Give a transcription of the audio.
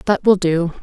That will do.